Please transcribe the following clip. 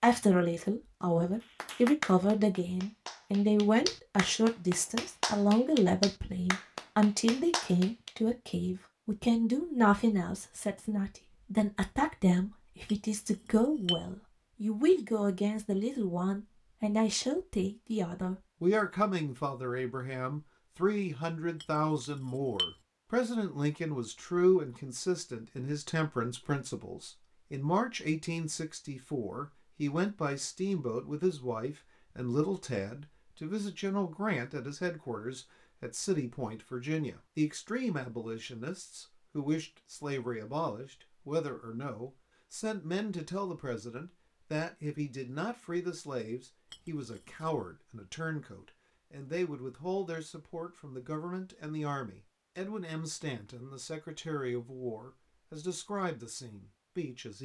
After a little, however, he recovered again, and they went a short distance along a level plain until they came to a cave. "We can do nothing else," said Snati. "Then attack them if it is to go well. You will go against the little one, and I shall take the other." "We are coming, Father Abraham. 300,000 more." President Lincoln was true and consistent in his temperance principles. In March 1864, he went by steamboat with his wife and little Ted to visit General Grant at his headquarters at City Point, Virginia. The extreme abolitionists, who wished slavery abolished, whether or no, sent men to tell the president that if he did not free the slaves, he was a coward and a turncoat, and they would withhold their support from the government and the army. Edwin M. Stanton, the Secretary of War, has described the scene. Speech is